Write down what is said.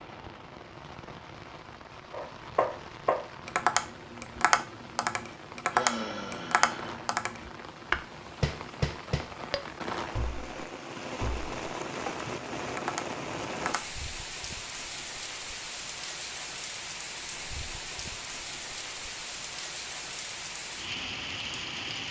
(no speech)